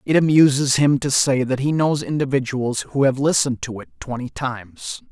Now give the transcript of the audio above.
It amuses him to say that he knows individuals who have listened to it 20 times.